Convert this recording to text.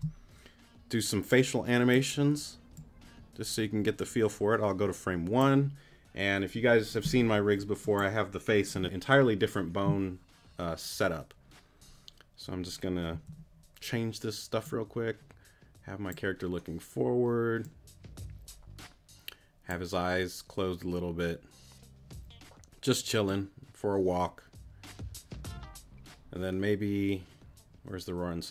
do some facial animations just so you can get the feel for it. I'll go to frame 1, and if you guys have seen my rigs before, I have the face in an entirely different bone setup. So I'm just gonna change this stuff real quick, have my character looking forward, have his eyes closed a little bit, just chilling for a walk. And then maybe, where's the